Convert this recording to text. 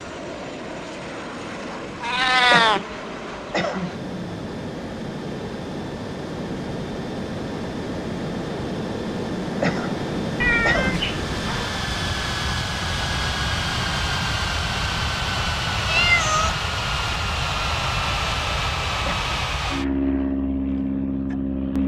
(no speech)